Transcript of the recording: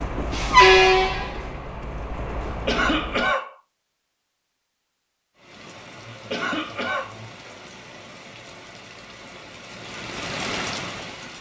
(no speech)